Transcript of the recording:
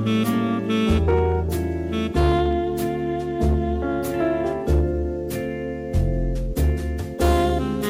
(no speech)